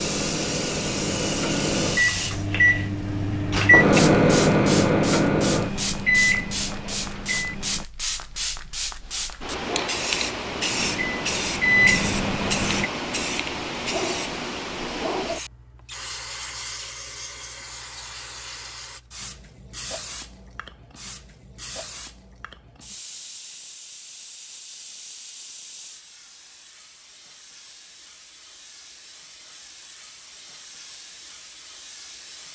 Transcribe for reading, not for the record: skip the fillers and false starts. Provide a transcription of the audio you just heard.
(no speech)